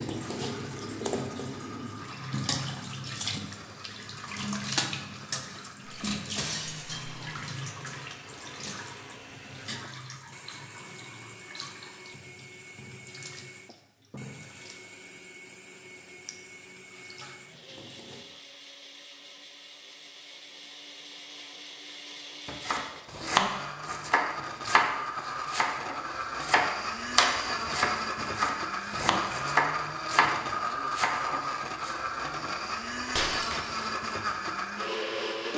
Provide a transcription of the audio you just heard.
(no speech)